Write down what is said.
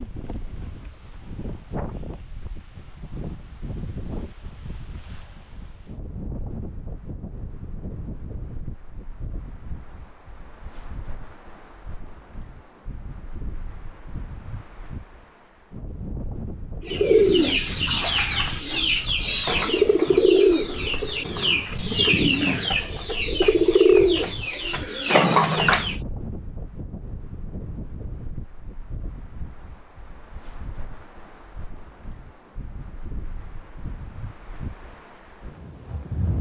(no speech)